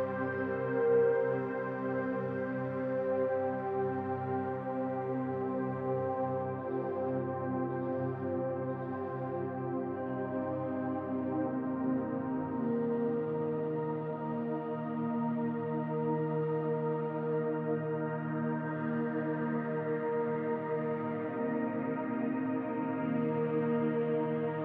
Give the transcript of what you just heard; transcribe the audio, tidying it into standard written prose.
(no speech)